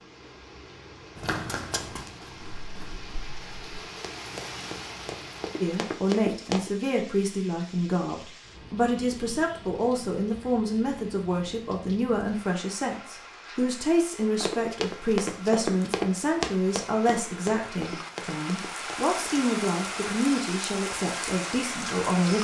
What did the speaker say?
Ornate and severe priestly life and garb, but it is perceptible also in the forms and methods of worship of the newer and fresher sects, whose tastes in respect of priest vestments and sanctuaries are less exacting. What scheme of life the community shall accept as decent or honorific